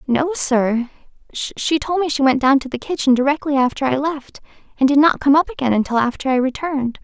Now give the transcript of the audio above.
No, sir. She told me she went down to the kitchen directly after I left, and did not come up again until after I returned.